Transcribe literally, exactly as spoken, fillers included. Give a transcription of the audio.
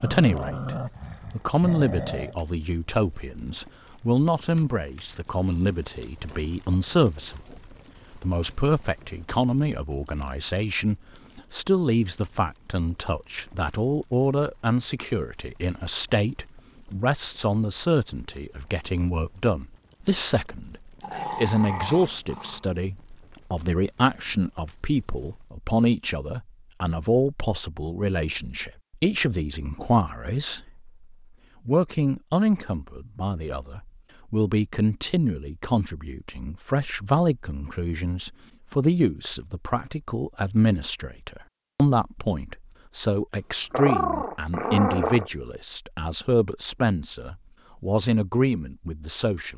At any rate, the common liberty of the Utopians will not embrace the common liberty to be unserviceable. The most perfect economy of organisation still leaves the fact untouched that all order and security in a state rests on the certainty of getting work done. This second is an exhaustive study of the reaction of people upon each other and of all possible relationships. Each of these inquiries, working unencumbered by the other, will be continually contributing fresh valid conclusions for the use of the practical administrator. On that point, so extreme an individualist as Herbert Spencer was in agreement with the social